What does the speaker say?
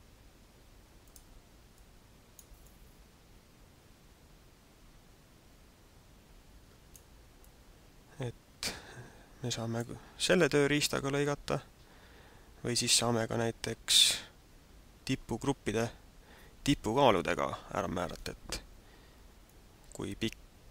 et me saame selle tööriistaga lõigata või siis saame ka näiteks tipugruppide tipukaaludega ära määrata, et kui pikk